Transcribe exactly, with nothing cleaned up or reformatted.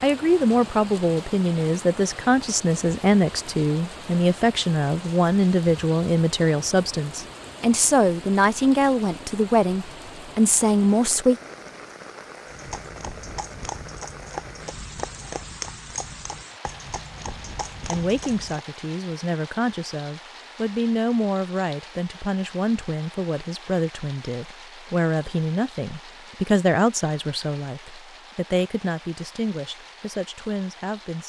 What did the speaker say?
I agree the more probable opinion is that this consciousness is annexed to, and the affection of, one individual immaterial substance. And so the nightingale went to the wedding, and sang more sweet. And waking Socrates was never conscious of, would be no more of right than to punish one twin for what his brother twin did, whereof he knew nothing, because their outsides were so like, that they could not be distinguished, for such twins have been